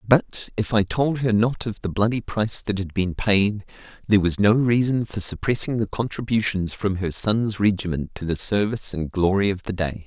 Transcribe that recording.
But if I told her not of the bloody price that had been paid, there was no reason for suppressing the contributions from her son's regiment to the service and glory of the day.